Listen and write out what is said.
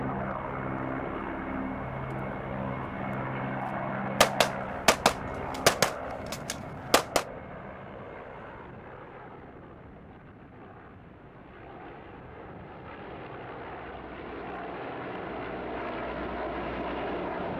(no speech)